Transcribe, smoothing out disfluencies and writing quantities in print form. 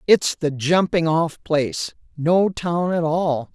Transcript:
It's the jumping off place. No town at all.